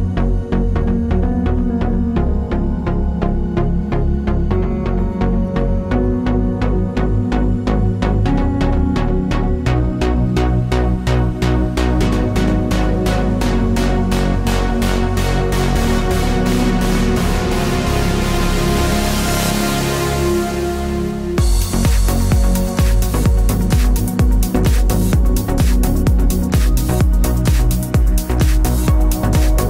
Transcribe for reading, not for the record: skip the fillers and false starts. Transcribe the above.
(no speech)